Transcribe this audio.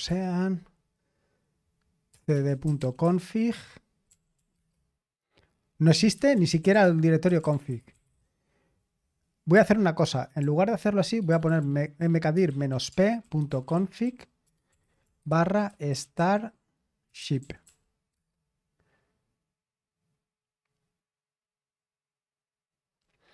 sean cd.config. No existe ni siquiera el directorio config. Voy a hacer una cosa. En lugar de hacerlo así, voy a poner mkdir-p.config /starship.